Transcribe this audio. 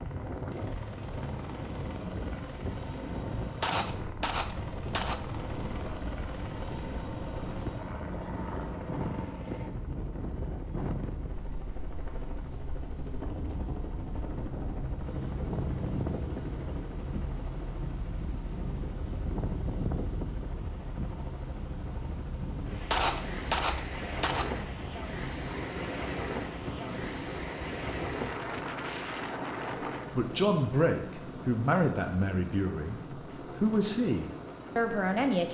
But John Brake, who married that Mary Bury, who was he? Over on any